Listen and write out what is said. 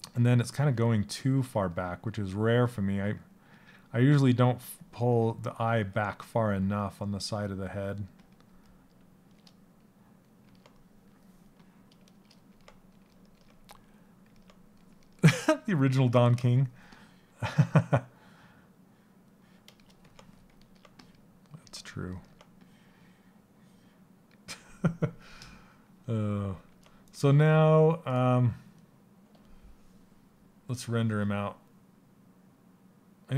And then it's kind of going too far back, which is rare for me. I usually don't pull the eye back far enough on the side of the head. The original Don King. That's true. So now let's render him out.